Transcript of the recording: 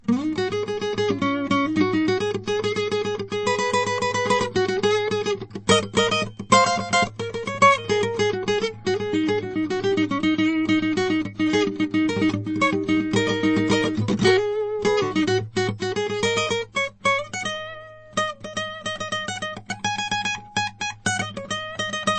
(no speech)